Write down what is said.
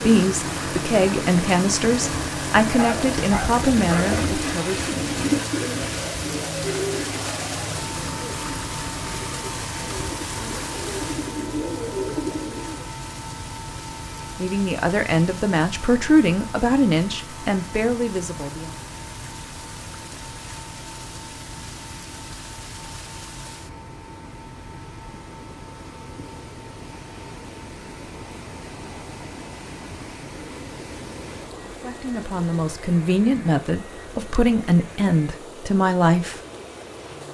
These, the keg and canisters, I connected in a proper manner with covered. Leaving the other end of the match protruding about an inch and barely visible beyond. Reflecting upon the most convenient method of putting an end to my life.